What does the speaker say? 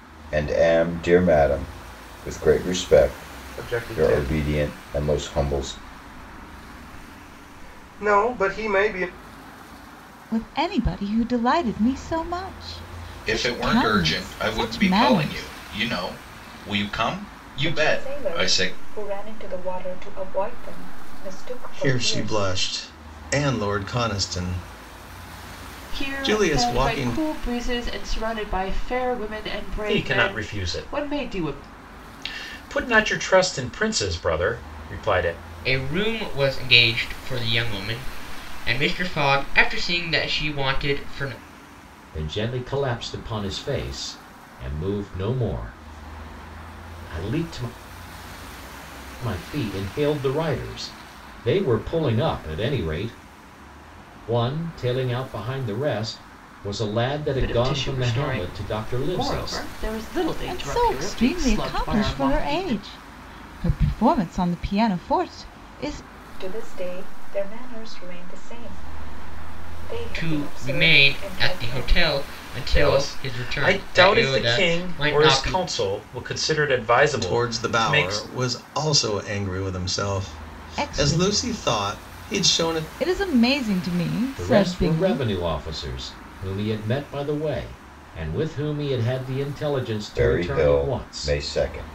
and am, dear Madam, with great respect, your obedient and most humble. No, but he may be with anybody who delighted me so much. If it weren't urgent, I wouldn't be calling you. You know. Will you come? You bet. I say. Who ran into the water to avoid them mistook for Here she blushed, and Lord Coniston. Here, Julius walking by cool breezes and surrounded by fair women and brave men. He cannot refuse it. What may do it? Put not your trust in princes, brother, replied it. A room was engaged for the young woman, and Mr. Fogg, after seeing that she wanted for nothing, then gently collapsed upon his face and moved no more. I leaped to my feet and hailed the riders. They were pulling up, at any rate. One, tailing out behind the rest, was a lad that had gone from the helmet to Dr. Livesey's. There was little danger and so extremely accomplished for her age. Her performance on the pianoforte is... To this day, their manners remain the same. To remain at the hotel until his return. I doubt if the king or his council will consider it advisable. Towards the Bower was also angry with himself. As Lucy thought, he'd shown it. It is amazing to me, the rest were revenue officers, whom he had met by the way, and with whom he had had the intelligence to return at once. May 2nd.